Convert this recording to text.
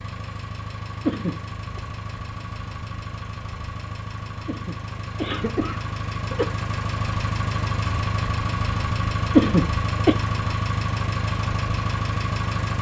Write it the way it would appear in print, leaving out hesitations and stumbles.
(no speech)